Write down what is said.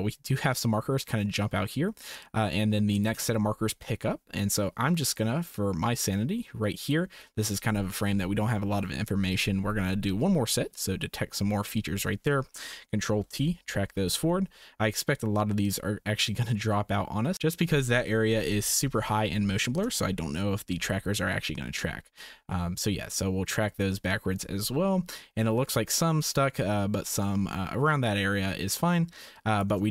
We do have some markers kind of jump out here, and then the next set of markers pick up. And so I'm just gonna, for my sanity right here, this is kind of a frame that we don't have a lot of information. We're gonna do one more set. So detect some more features right there. Control T, track those forward. I expect a lot of these are actually gonna drop out on us just because that area is super high in motion blur. So I don't know if the trackers are actually gonna track. So yeah, so we'll track those backwards as well. And it looks like some stuck, but some around that area is fine. But we